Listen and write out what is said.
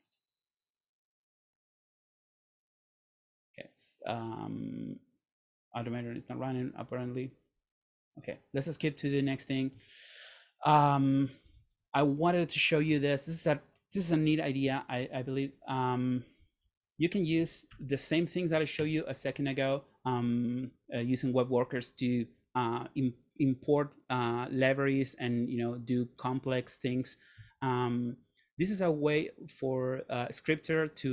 Okay, automator is not running apparently. Okay, let's skip to the next thing. I wanted to show you this. This is a neat idea. I believe you can use the same things that I showed you a second ago using web workers to import libraries and do complex things. This is a way for Scripter to